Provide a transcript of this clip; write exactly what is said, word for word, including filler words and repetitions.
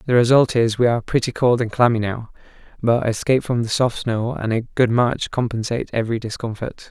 The result is we are pretty cold and clammy now, but escape from the soft snow and a good march compensate every discomfort.